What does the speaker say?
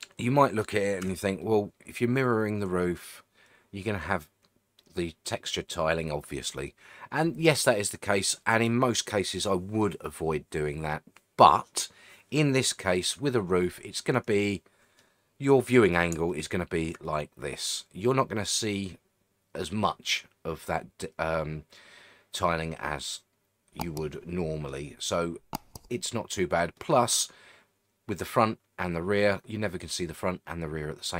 you might look at it and you think, well, if you're mirroring the roof, you're going to have the texture tiling, obviously. And yes, that is the case. And in most cases, I would avoid doing that. But in this case, with a roof, it's going to be, your viewing angle is going to be like this. You're not going to see as much of that tiling as you would normally. So it's not too bad. Plus, with the front and the rear, you never can see the front and the rear at the same